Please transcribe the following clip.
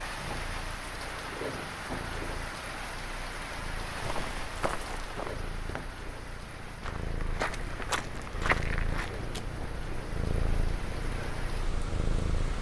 (no speech)